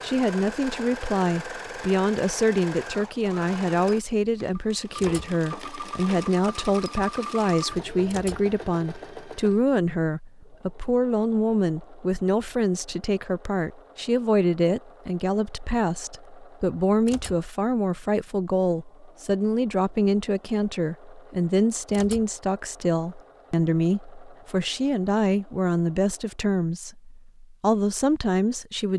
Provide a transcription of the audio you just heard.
She had nothing to reply, beyond asserting that Turkey and I had always hated and persecuted her, and had now told a pack of lies which we had agreed upon, to ruin her, a poor lone woman with no friends to take her part. She avoided it and galloped past, but bore me to a far more frightful goal, suddenly dropping into a canter, and then standing stock still under me, for she and I were on the best of terms, although sometimes she would